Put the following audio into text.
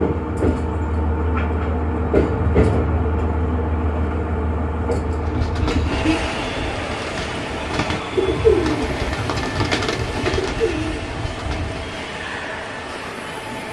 (no speech)